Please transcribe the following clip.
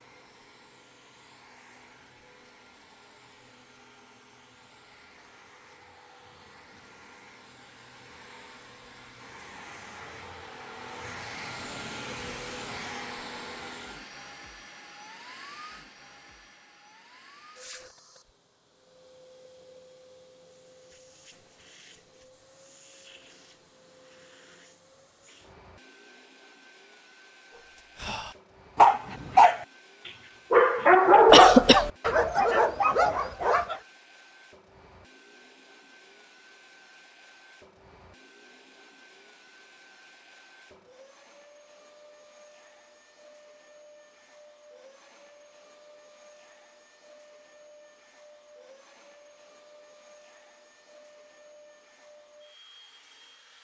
(no speech)